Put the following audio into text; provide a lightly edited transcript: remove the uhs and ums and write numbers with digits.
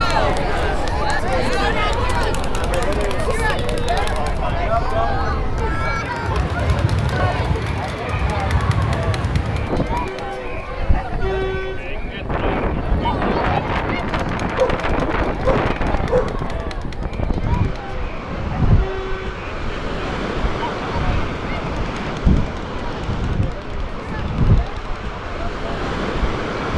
(no speech)